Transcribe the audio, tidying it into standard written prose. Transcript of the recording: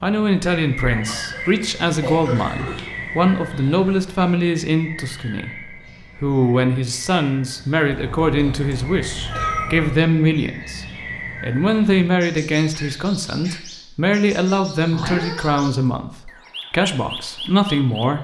I know an Italian prince, rich as a gold mine, one of the noblest families in Tuscany, who, when his sons married according to his wish, gave them millions, and when they married against his consent, merely allowed them 30 crowns a month. Cash box, nothing more.